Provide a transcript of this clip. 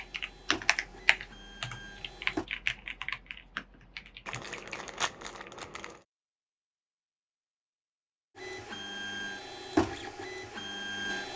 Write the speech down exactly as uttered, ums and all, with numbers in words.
(no speech)